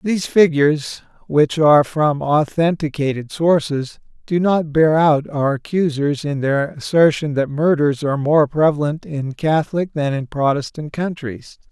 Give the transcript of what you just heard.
These figures, which are from authenticated sources, do not bear out our accusers in their assertion that murders are more prevalent in Catholic than in Protestant countries.